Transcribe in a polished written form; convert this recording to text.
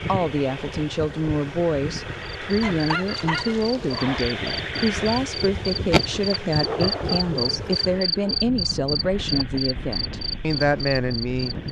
All the Appleton children were boys, 3 younger and 2 older than David, whose last birthday cake should have had 8 candles if there had been any celebration of the event. Between that man and me,